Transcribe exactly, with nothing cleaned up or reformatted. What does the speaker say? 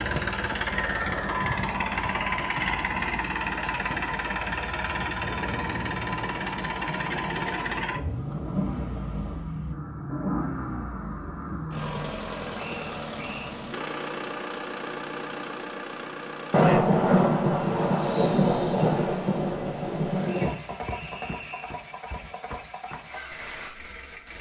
(no speech)